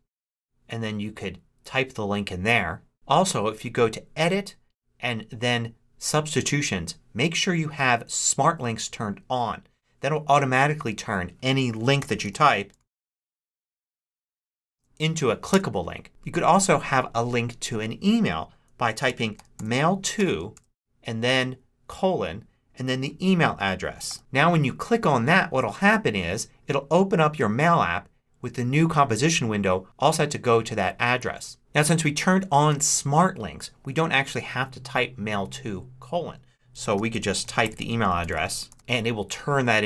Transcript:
and then you could type the link in there. Also, if you go to Edit and then Substitutions, make sure you have Smart Links turned on. That will automatically turn any link that you type into a clickable link. You could also have a link to an email by typing mail to and then colon and then the email address. Now when you click on that, what will happen is it'll open up your Mail app with the new composition window all set to go to that address. Now since we turned on Smart Links, we don't actually have to type mail to colon. So we could just type the email address and it will turn that